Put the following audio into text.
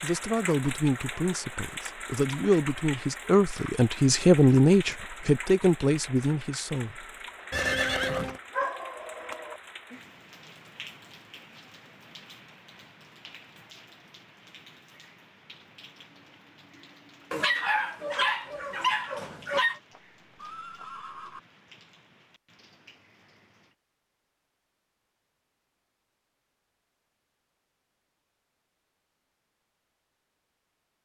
The struggle between two principles, the duel between his earthly and his heavenly nature, had taken place within his soul.